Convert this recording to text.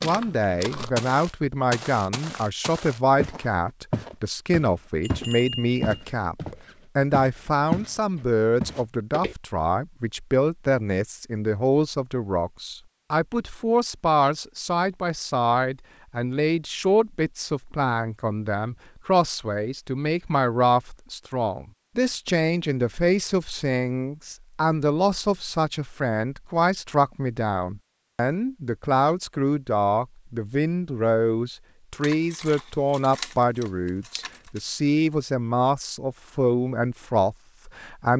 One day, when out with my gun, I shot a wild cat, the skin of which made me a cap; and I found some birds of the dove tribe, which built their nests in the holes of the rocks. I put 4 spars side by side, and laid short bits of plank on them crossways to make my raft strong. This change in the face of things, and the loss of such a friend, quite struck me down. Then the clouds grew dark, the wind rose, trees were torn up by the roots, the sea was a mass of foam and froth, and